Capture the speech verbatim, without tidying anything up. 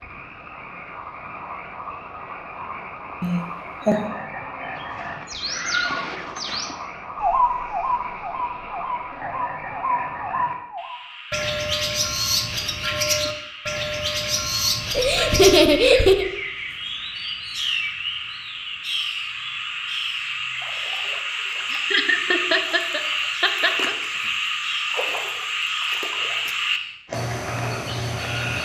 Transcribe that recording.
(no speech)